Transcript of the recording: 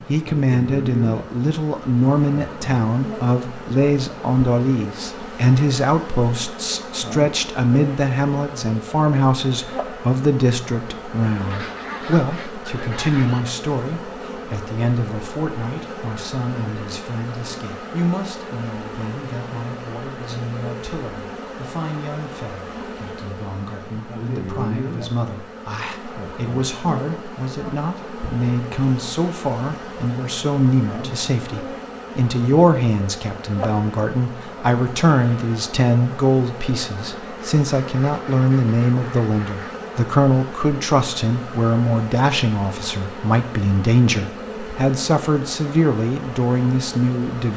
He commanded in the little Norman town of Les Andelys, and his outposts stretched amid the hamlets and farmhouses of the district round. Well, to continue my story, at the end of a fortnight, my son and his friend escaped. You must know then that my boy was in the artillery, a fine young fellow, Captain Baumgarten, with the pride of his mother. Ah, it was hard, was it not, when they had come so far and were so near to safety? Into your hands, Captain Baumgarten, I return these 10 gold pieces, since I cannot learn the name of the lender. The colonel could trust him where a more dashing officer might be in danger, had suffered severely during this new division.